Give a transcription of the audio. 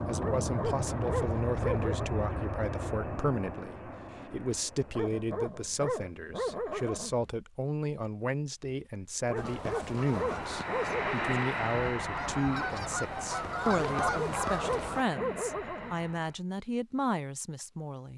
as it was impossible for the North Enders to occupy the fort permanently. It was stipulated that the South Enders should assault it only on Wednesday and Saturday afternoons, between the hours of 2 and 6. Morley's one of his special friends. I imagine that he admires Miss Morley.